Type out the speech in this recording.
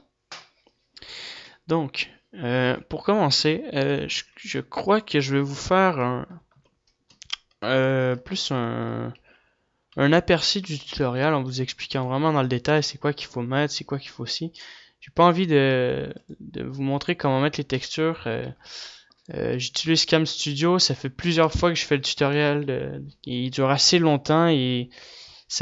Donc, pour commencer, je crois que je vais vous faire plus un aperçu du tutoriel en vous expliquant vraiment dans le détail c'est quoi qu'il faut mettre, c'est quoi qu'il faut aussi. J'ai pas envie de vous montrer comment mettre les textures. J'utilise Cam Studio, ça fait plusieurs fois que je fais le tutoriel, il dure assez longtemps et